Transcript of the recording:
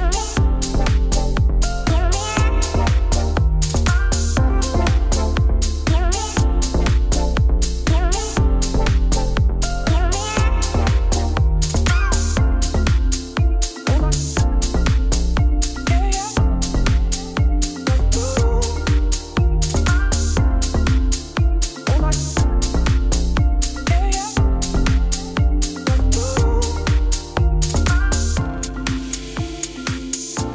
(no speech)